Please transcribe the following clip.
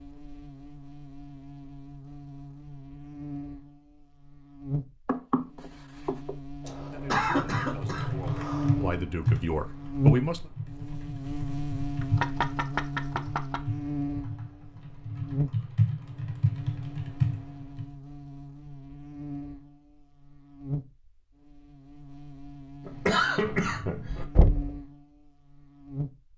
By the Duke of York. But we must...